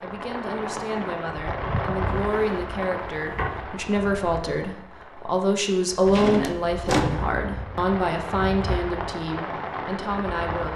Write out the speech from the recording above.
I began to understand my mother, and the glory in the character, which never faltered, although she was alone and life had been hard, on by a fine tandem team, and Tom and I were